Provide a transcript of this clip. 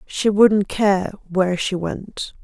She wouldn't care where she went.